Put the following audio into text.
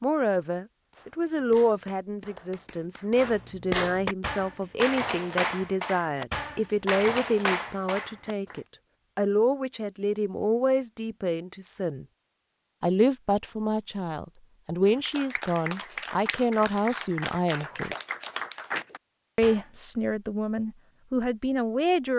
Moreover, it was a law of Haddon's existence never to deny himself of anything that he desired, if it lay within his power to take it, a law which had led him always deeper into sin. I live but for my child, and when she is gone, I care not how soon I am called. Sneered the woman, who had been aware during